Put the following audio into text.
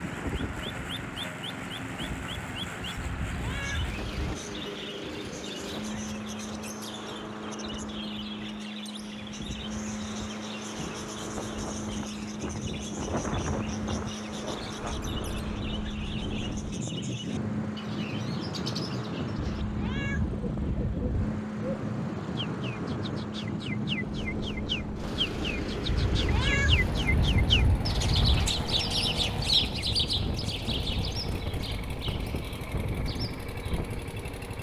(no speech)